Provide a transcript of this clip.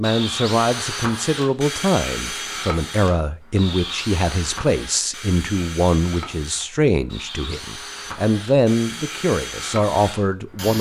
Man survives a considerable time from an era in which he had his place into one which is strange to him. And then the curious are offered one